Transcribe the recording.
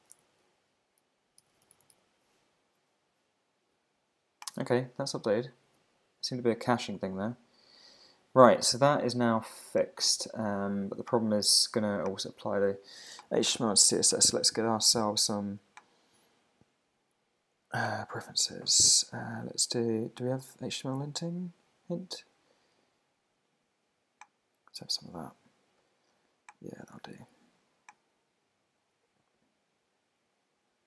Okay, that's updated. Seemed to be a caching thing there. Right, so that is now fixed, but the problem is going to also apply the HTML CSS. So let's get ourselves some preferences. Let's do we have HTML linting? Hint? Let's have some of that. Yeah, that'll do.